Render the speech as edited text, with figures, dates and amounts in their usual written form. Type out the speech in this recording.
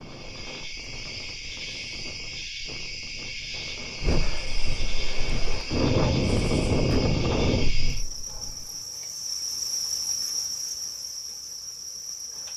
(no speech)